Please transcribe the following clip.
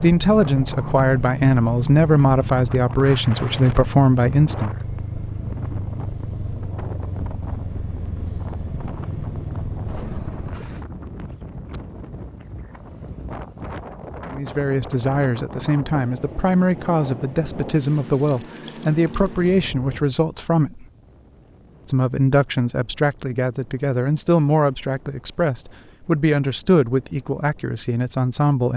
The intelligence acquired by animals never modifies the operations which they perform by instinct. These various desires at the same time is the primary cause of the despotism of the will and the appropriation which results from it. Some of inductions abstractly gathered together and still more abstractly expressed would be understood with equal accuracy in its ensemble